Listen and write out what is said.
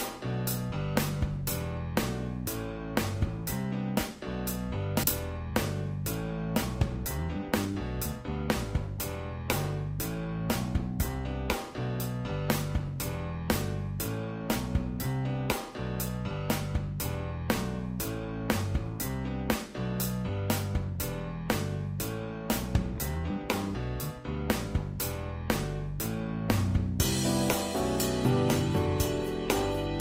(no speech)